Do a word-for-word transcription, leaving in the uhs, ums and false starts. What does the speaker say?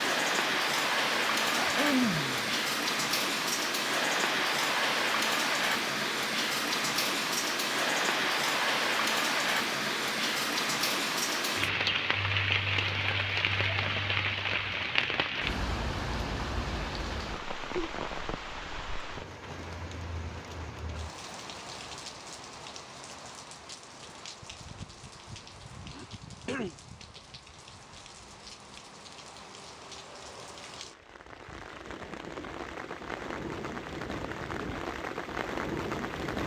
(no speech)